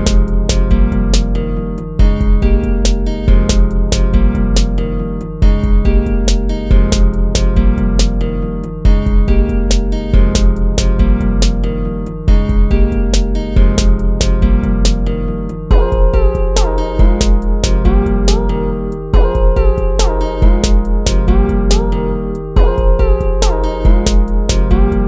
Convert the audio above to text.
(no speech)